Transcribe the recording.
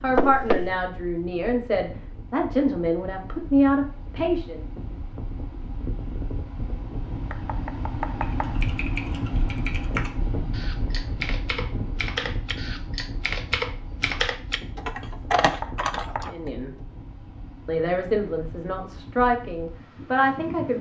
Her partner now drew near and said, "That gentleman would have put me out of patience." There resemblance is not striking, but I think I could